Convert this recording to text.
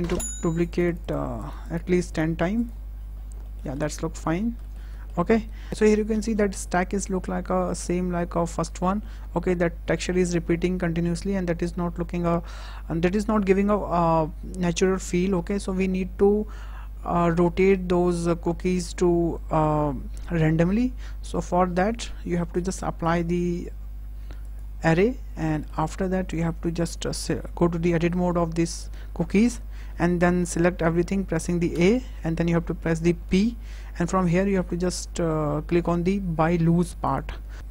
to duplicate at least 10 times. Yeah, that's look fine. Okay, so here you can see that stack is look like a same like a first one. Okay, that texture is repeating continuously, and that is not looking and that is not giving a natural feel. Okay, so we need to rotate those cookies to randomly. So for that you have to just apply the array, and after that you have to just go to the edit mode of this cookies, and then select everything pressing the A, and then you have to press the P, and from here you have to just click on the by loose part.